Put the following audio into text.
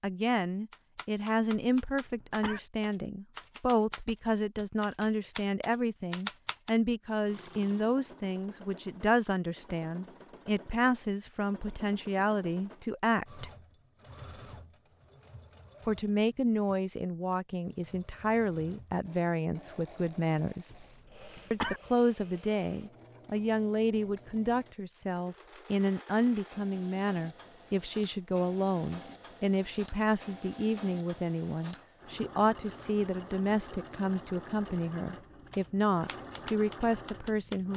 Again, it has an imperfect understanding, both because it does not understand everything, and because in those things which it does understand, it passes from potentiality to act. For to make a noise in walking is entirely at variance with good manners. Towards the close of the day, a young lady would conduct herself in an unbecoming manner if she should go alone, and if she passes the evening with anyone, she ought to see that a domestic comes to accompany her; if not, to request the person who